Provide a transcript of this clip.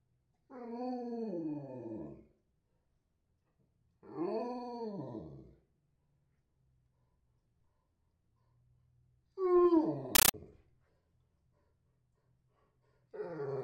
(no speech)